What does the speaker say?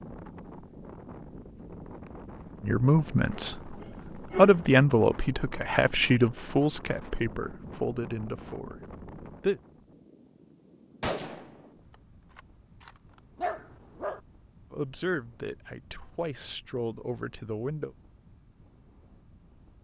Your movements. Out of the envelope he took a half-sheet of foolscap paper, folded into 4. Observe that I twice strolled over to the window.